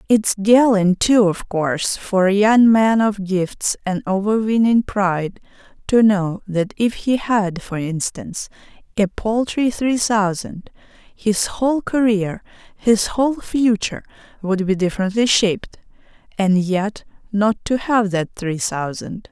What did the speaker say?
It's gallant too, of course, for a young man of gifts and overweening pride to know that if he had, for instance, a paltry 3,000, his whole career, his whole future would be differently shaped, and yet not to have that 3,000.